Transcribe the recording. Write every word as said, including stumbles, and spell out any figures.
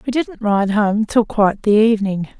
We didn't ride home till quite the evening.